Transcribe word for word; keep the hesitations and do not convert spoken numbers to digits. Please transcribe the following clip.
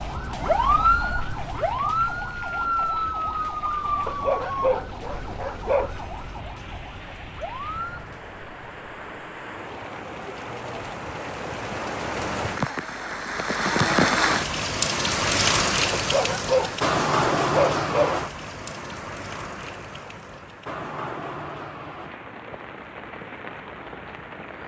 (no speech)